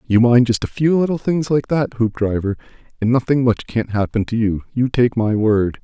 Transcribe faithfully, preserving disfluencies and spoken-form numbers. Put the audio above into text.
You mind just a few little things like that, Hoop Driver, and nothing much can't happen to you. You take my word.